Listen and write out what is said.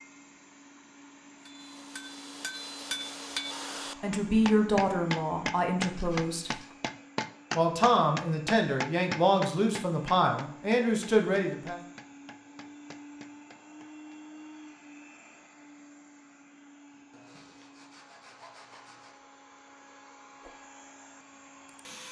And to be your daughter-in-law, I interposed. While Tom, in the tender, yanked logs loose from the pile, Andrew stood ready to pack.